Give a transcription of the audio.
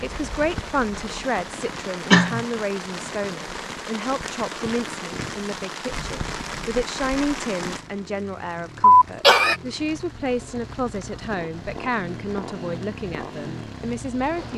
It was great fun to shred citron and tan the raisin stoner and help chop the mincemeat in the big kitchen, with its shining tins and general air of comfort. The shoes were placed in a closet at home, but Karen cannot avoid looking at them. Mrs. Merrithew